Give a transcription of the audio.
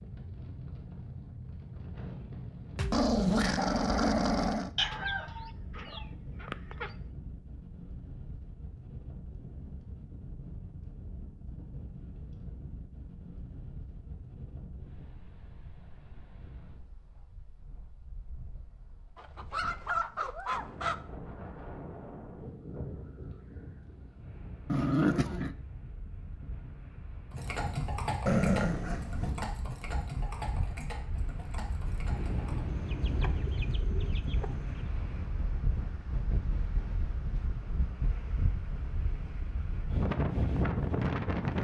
(no speech)